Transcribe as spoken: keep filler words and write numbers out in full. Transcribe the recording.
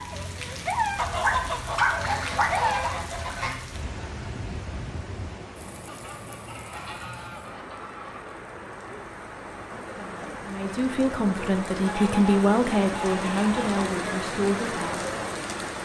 I do feel confident that he can be well cared for and Mountain Air will restore his health.